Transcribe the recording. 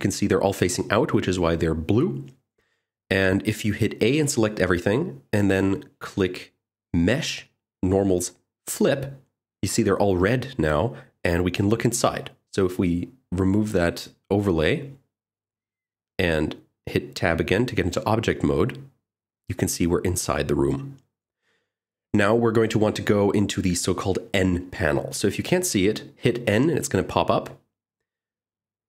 can see they're all facing out, which is why they're blue. And if you hit A and select everything, and then click Mesh, Normals, Flip, you see they're all red now, and we can look inside. So if we remove that overlay and hit Tab again to get into object mode, you can see we're inside the room. Now we're going to want to go into the so-called N panel. So if you can't see it, hit N and it's going to pop up.